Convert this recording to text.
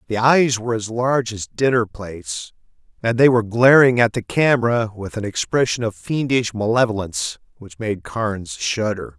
The eyes were as large as dinner plates, and they were glaring at the camera with an expression of fiendish malevolence which made Carnes shudder.